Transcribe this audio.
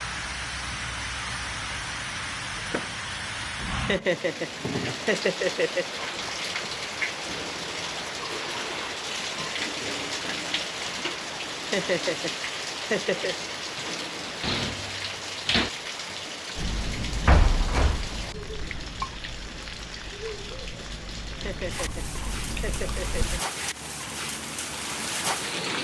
(no speech)